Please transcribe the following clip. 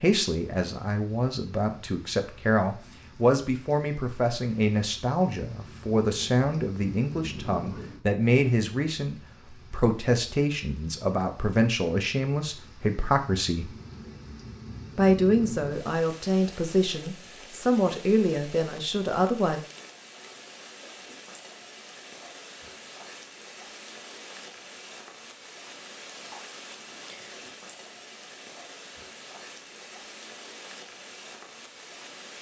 hastily as I was about to accept Carol, was before me professing a nostalgia for the sound of the English tongue that made his recent protestations about provincial a shameless hypocrisy. By doing so, I obtained possession somewhat earlier than I should otherwise.